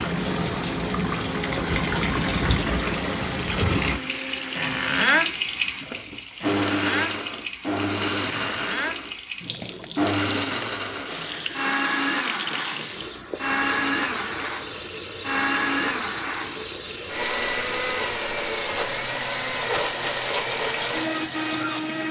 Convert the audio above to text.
(no speech)